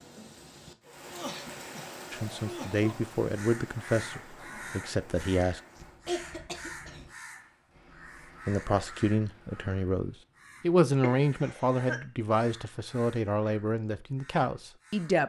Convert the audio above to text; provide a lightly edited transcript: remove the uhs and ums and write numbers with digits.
And since the days before Edward the Confessor, except that he asked. And the prosecuting attorney rose. It was an arrangement Father had devised to facilitate our labor in lifting the cows. Depp